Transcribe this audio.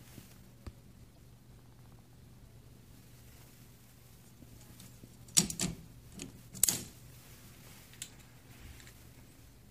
(no speech)